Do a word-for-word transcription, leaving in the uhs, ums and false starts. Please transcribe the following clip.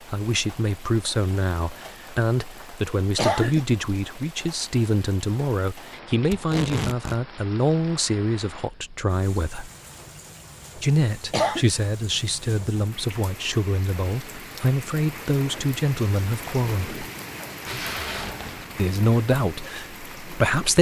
I wish it may prove so now, and that when Mister W. Digweed reaches Steventon tomorrow, he may find you have had a long series of hot, dry weather. Jeanette, she said as she stirred the lumps of white sugar in the bowl, I'm afraid those two gentlemen have quarrelled. There's no doubt. Perhaps they